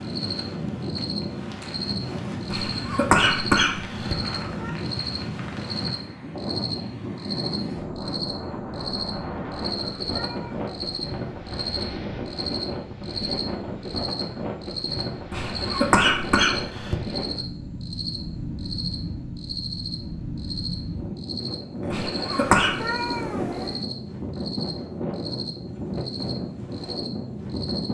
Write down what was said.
(no speech)